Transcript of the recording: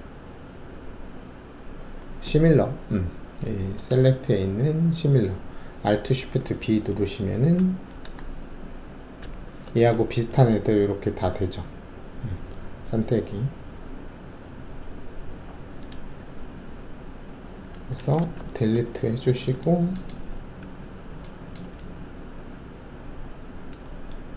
시밀러, 이 셀렉트에 있는 시밀러 Alt Shift B 누르시면은 얘하고 비슷한 애들 이렇게 다 되죠. 선택이. 그래서 딜리트 해주시고